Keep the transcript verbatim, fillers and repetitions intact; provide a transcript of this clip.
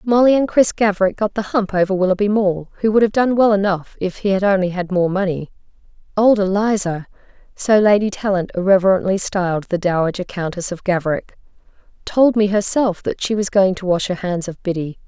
Molly and Chris Gaverick got the hump over Willoughby Mall, who would have done well enough if he had only had more money. Old Eliza, so Lady Tallant irreverently styled the Dowager Countess of Gaverick, told me herself that she was going to wash her hands of Biddy.